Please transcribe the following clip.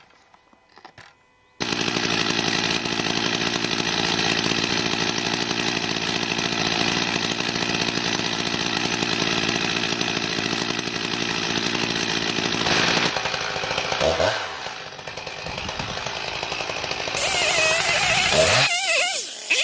(no speech)